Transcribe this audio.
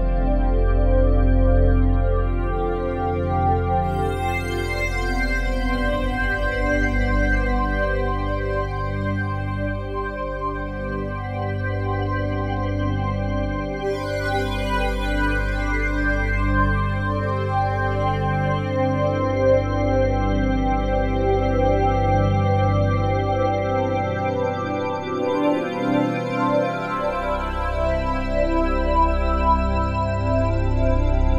(no speech)